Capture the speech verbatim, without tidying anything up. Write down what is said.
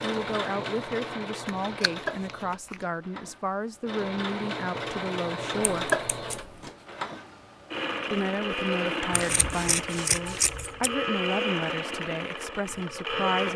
You will go out with her through the small gate and across the garden as far as the room leading out to the low shore. Janetta, with a note of tired defiance in her voice. I've written eleven letters today, expressing surprise